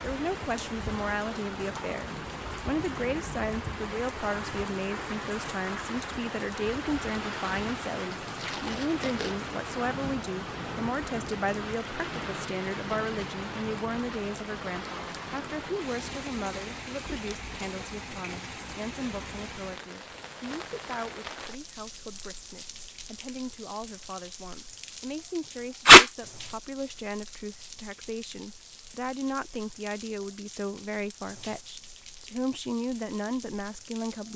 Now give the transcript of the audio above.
There was no question of the morality of the affair. One of the greatest signs of the real progress we have made since those times seems to be that our daily concerns of buying and selling, eating and drinking, whatsoever we do, are more tested by the real practical standard of our religion than they were in the days of our grandparents. After a few words to her mother, Philip produced the candles he had promised, and some books on the pillar case. He moved about with pretty household briskness, attending to all her father's wants. It may seem curious to trace up the popular strand of truth to taxation, but I do not think the idea would be so very far-fetched. To whom she knew that none but masculine company